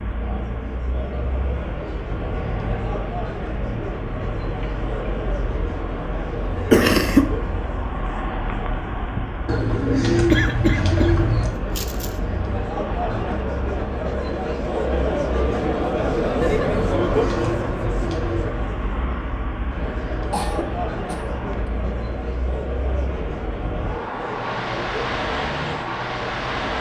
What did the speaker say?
(no speech)